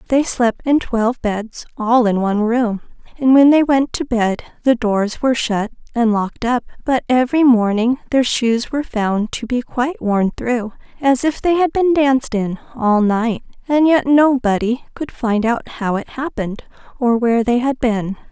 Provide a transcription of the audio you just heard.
They slept in 12 beds, all in one room. And when they went to bed, the doors were shut and locked up. But every morning their shoes were found to be quite worn through, as if they had been danced in all night. And yet nobody could find out how it happened or where they had been.